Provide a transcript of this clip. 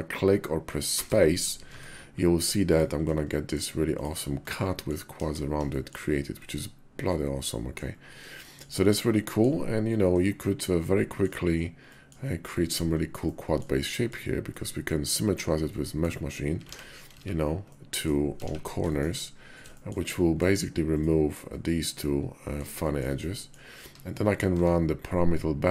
click or press space, you'll see that I'm gonna get this really awesome cut with quads around it created, which is bloody awesome. Okay, so that's really cool, and you know, you could very quickly create some really cool quad based shape here, because we can symmetrize it with Mesh Machine, you know, to all corners, which will basically remove these two funny edges, and then I can run the parameter